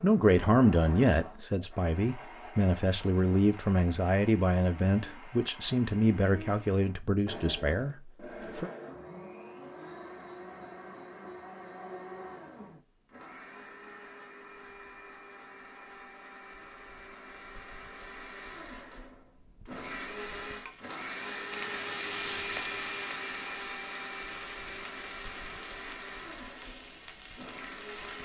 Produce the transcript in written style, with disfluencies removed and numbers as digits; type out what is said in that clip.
"No great harm done yet," said Spivey, manifestly relieved from anxiety by an event which seemed to me better calculated to produce despair.